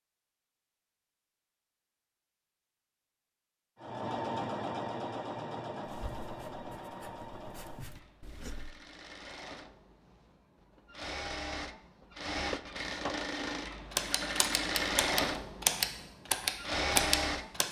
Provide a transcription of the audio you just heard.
(no speech)